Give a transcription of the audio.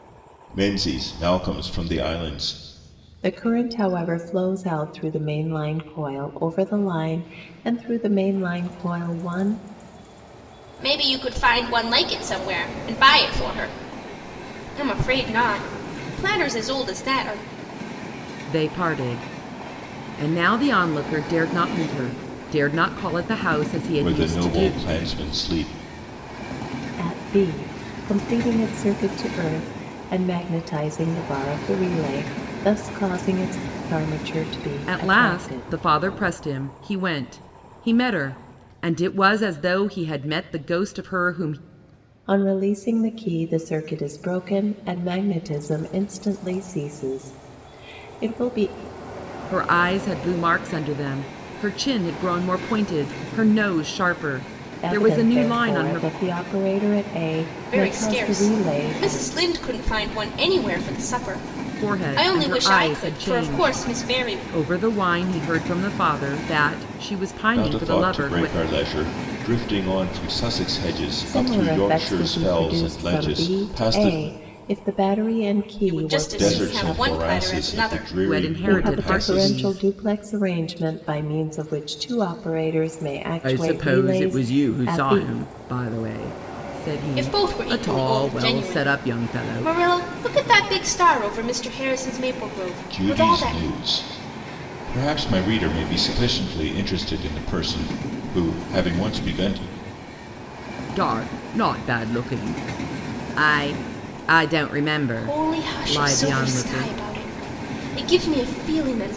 Menzies now comes from the islands. The current, however, flows out through the mainline coil, over the line, and through the mainline coil 1. Maybe you could find one like it somewhere and buy it for her. I'm afraid not. Planners as old as that are... They parted. And now the onlooker dared not meet her, dared not call at the house as he had used to do. Where the noble clansmen sleep. At B, completing its circuit to Earth and magnetizing the bar of the relay, thus causing its armature to be At last, the father pressed him. He went. He met her, and it was as though he had met the ghost of her whom... On releasing the key, the circuit is broken, and magnetism instantly ceases. It will be... Her eyes had blue marks under them. Her chin had grown more pointed, her nose sharper. There was a new line on her... That the operator at A... Very scarce. The relay... Mrs. Lynde couldn't find one anywhere for the supper. Forehead, I only wish I could, for of course Miss Mary... Over the wine he heard from the father that she was pining for the lover... Not a thought to break our leisure, drifting on from Sussex hedges, up through Yorkshire's fells and ledges, past the... If the battery and key were deserts and morasses of the dreary a differential duplex arrangement by means of which two operators may actuate relays. I suppose it was you who saw him, by the way, said he. If both were equally a tall, well-set-up young fellow. Marilla, look at that big star over Mr. Harrison's maple grove. Judy's news. Perhaps my reader may be sufficiently interested in the person who, having once begun to... Dark, not bad-looking. I don't remember. Holy hush, I'm so sky about it. It gives me a feeling that